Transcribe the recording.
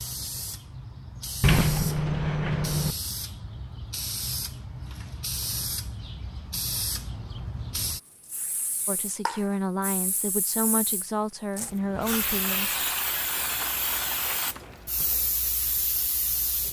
Or to secure an alliance that would so much exalt her in her own opinion.